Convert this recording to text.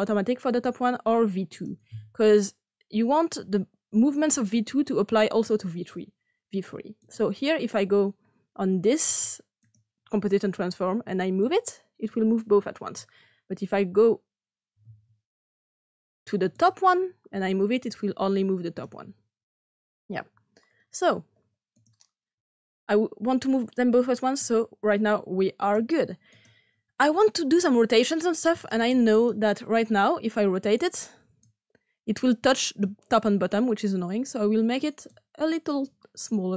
automatic for the top one, or V2, because you want the movements of V2 to apply also to V3. So here, if I go on this composition transform and I move it, it will move both at once. But if I go to the top one and I move it, it will only move the top one. Yeah. So I want to move them both at once, so right now we are good. I want to do some rotations and stuff, and I know that right now, if I rotate it, it will touch the top and bottom, which is annoying, so I will make it a little smaller.